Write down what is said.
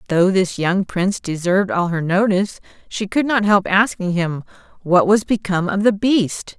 Though this young prince deserved all her notice, she could not help asking him what was become of the beast.